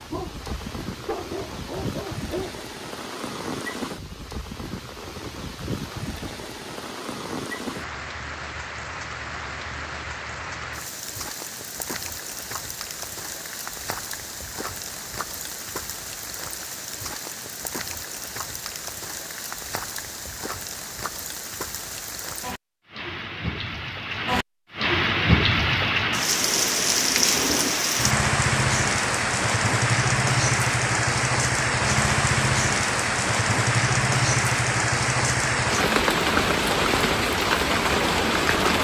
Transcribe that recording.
(no speech)